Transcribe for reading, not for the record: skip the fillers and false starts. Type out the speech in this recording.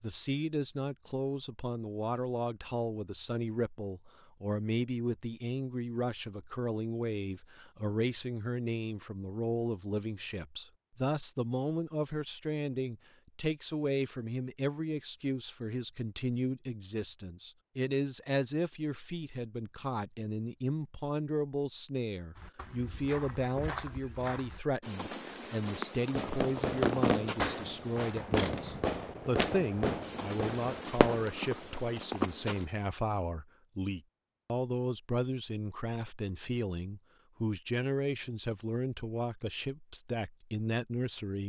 The sea does not close upon the waterlogged hull with a sunny ripple, or maybe with the angry rush of a curling wave, erasing her name from the roll of living ships. Thus the moment of her stranding takes away from him every excuse for his continued existence. It is as if your feet had been caught in an imponderable snare. You feel the balance of your body threatened, and the steady poise of your mind is destroyed at once. The thing, I will not collar a ship twice in the same half hour, leaked. All those brothers in craft and feeling, whose generations have learned to walk a ship's deck in that nursery